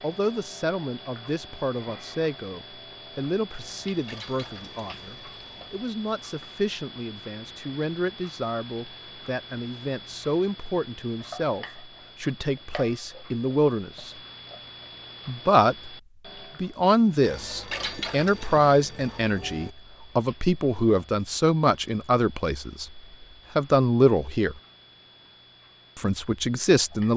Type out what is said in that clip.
Although the settlement of this part of Otsego had little preceded the birth of the author, it was not sufficiently advanced to render it desirable that an event so important to himself should take place in the wilderness. But, beyond this, the enterprise and energy of a people who have done so much in other places have done little here. The difference which exists in the